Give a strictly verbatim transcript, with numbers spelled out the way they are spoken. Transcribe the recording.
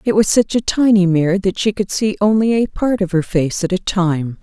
It was such a tiny mirror that she could see only a part of her face at a time.